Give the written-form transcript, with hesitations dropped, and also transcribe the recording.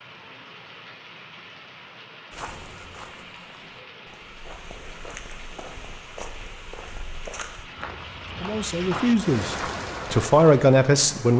Also refuses to fire a gun at us when we